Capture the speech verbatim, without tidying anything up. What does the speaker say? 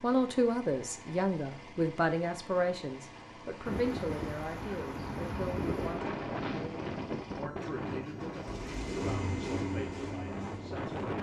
One or two others, younger, with budding aspirations, but provincial in their ideals, were filled with wonder.